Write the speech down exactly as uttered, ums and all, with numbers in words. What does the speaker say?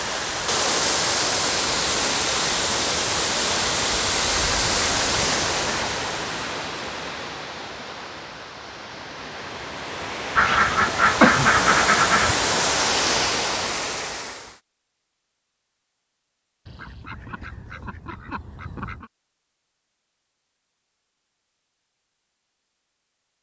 (no speech)